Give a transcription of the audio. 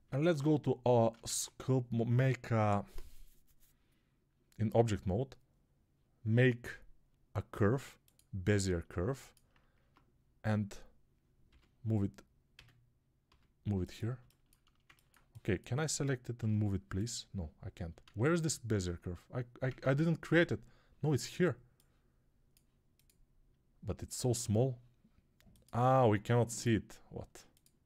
And let's go to our sculpt, make in object mode, make a curve, Bezier curve, and move it here. Okay, can I select it and move it, please? No, I can't. Where is this Bezier curve? I didn't create it. No, it's here. But it's so small. Ah, we cannot see it. What?